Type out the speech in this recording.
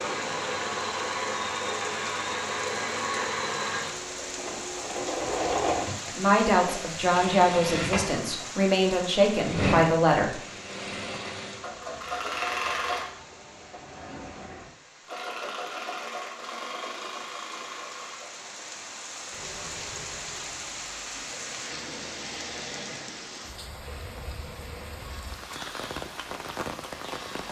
My doubts of John Jago's existence remained unshaken by the letter.